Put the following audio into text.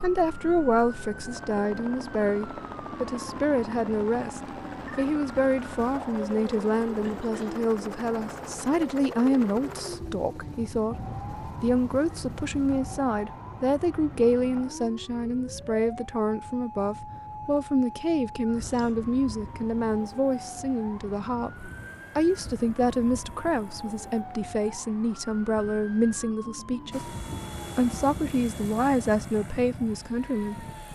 And after a while Phrixus died and was buried, but his spirit had no rest, for he was buried far from his native land in the pleasant hills of Hellas. Decidedly I am an old stork, he thought. The young growths are pushing me aside. There they grew gaily in the sunshine and the spray of the torrent from above, while from the cave came the sound of music and a man's voice singing to the harp. I used to think that of Mr. Krauss, with his empty face and neat umbrella and mincing little speeches. And Socrates the wise asked no pay from his countrymen,